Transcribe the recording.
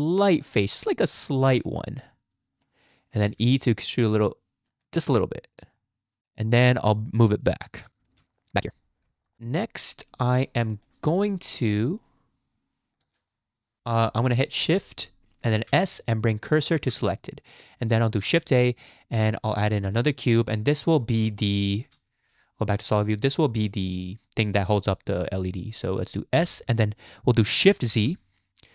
slight face, just like a slight one. And then E to extrude a little, just a little bit. And then I'll move it back here. Next, I am going to, I'm going to hit Shift and then S and bring cursor to selected. And then I'll do Shift A and I'll add in another cube. And this will be the, go back to solid view. This will be the thing that holds up the LED. So let's do S and then we'll do Shift Z.